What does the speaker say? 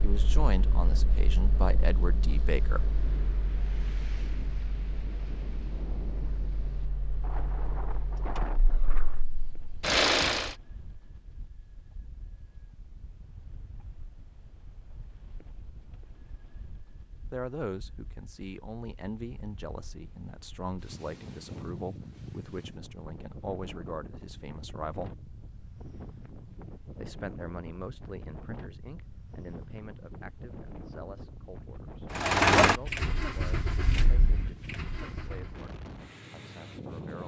He was joined on this occasion by Edward D. Baker. There are those who can see only envy and jealousy in that strong dislike and disapproval with which Mr. Lincoln always regarded his famous rival. They spent their money mostly in printer's ink and in the payment of active and zealous colt orders. The result was a slave market of San Pedro